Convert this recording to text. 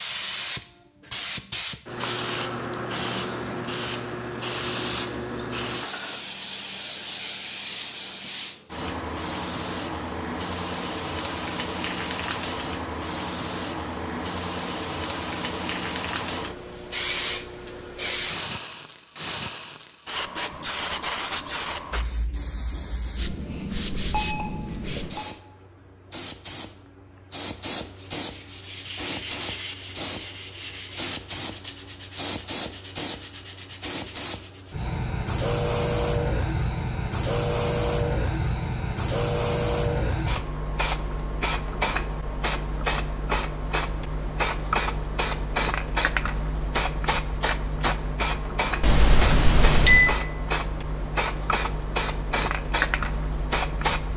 (no speech)